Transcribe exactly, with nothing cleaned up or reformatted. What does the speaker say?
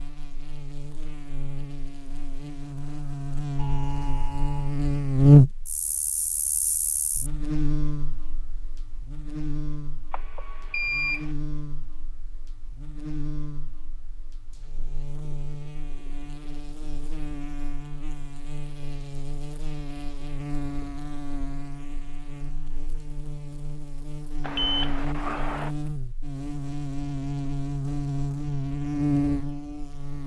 (no speech)